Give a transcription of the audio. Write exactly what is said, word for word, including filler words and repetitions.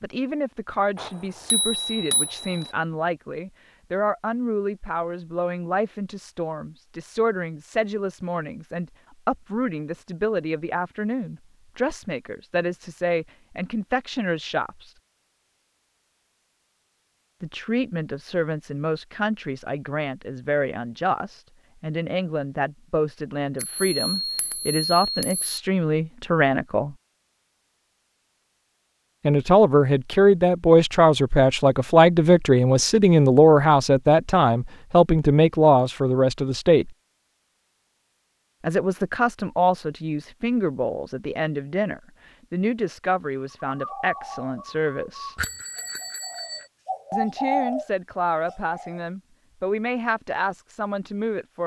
But even if the cards should be superseded, which seems unlikely, there are unruly powers blowing life into storms, disordering sedulous mornings, and uprooting the stability of the afternoon. Dressmakers, that is to say, and confectioners' shops. The treatment of servants in most countries, I grant, is very unjust, and in England, that boasted land of freedom, it is often extremely tyrannical. And Tulliver had carried that boy's trouser patch like a flag to victory and was sitting in the lower house at that time, helping to make laws for the rest of the state. As it was the custom also to use finger bowls at the end of dinner, the new discovery was found of excellent service. "It's in tune," said Clara, passing them, "but we may have to ask someone to move it for